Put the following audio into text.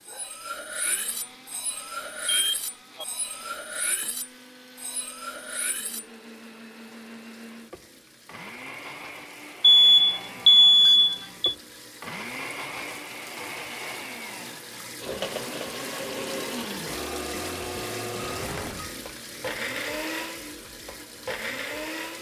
(no speech)